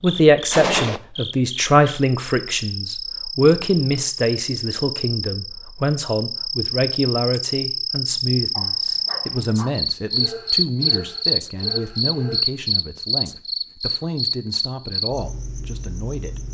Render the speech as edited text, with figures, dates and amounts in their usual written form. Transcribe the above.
With the exception of these trifling frictions, work in Miss Stacy's little kingdom went on with regularity and smoothness. It was immense, at least 2 meters thick, and with no indication of its length. The flames didn't stop it at all, just annoyed it.